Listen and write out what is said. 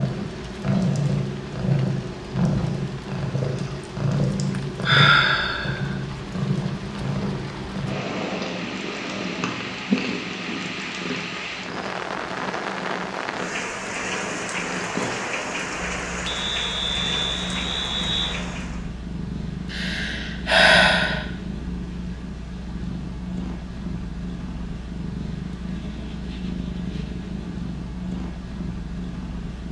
(no speech)